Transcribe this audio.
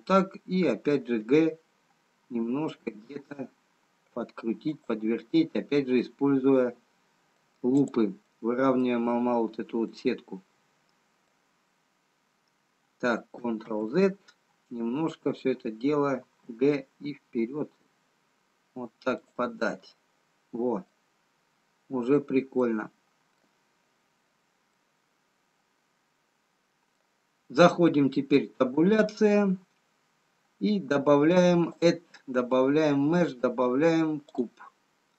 так и опять же G немножко где-то подкрутить, подвертеть, опять же используя лупы, выравнивая мало-мало вот эту вот сетку. Так, Ctrl-Z, немножко все это дело G и вперед. Вот так подать. Вот. Уже прикольно. Заходим теперь в табуляция и добавляем Add, добавляем Mesh, добавляем куб.